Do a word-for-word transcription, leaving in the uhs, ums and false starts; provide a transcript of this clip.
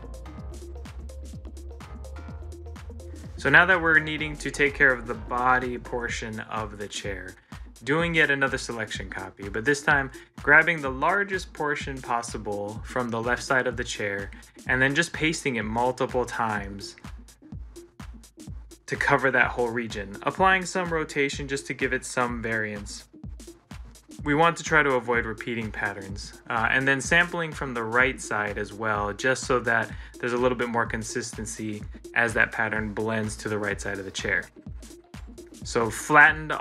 So now that we're needing to take care of the body portion of the chair, doing yet another selection copy, but this time grabbing the largest portion possible from the left side of the chair and then just pasting it multiple times to cover that whole region, applying some rotation just to give it some variance. We want to try to avoid repeating patterns, uh, and then sampling from the right side as well, just so that there's a little bit more consistency as that pattern blends to the right side of the chair. So flattened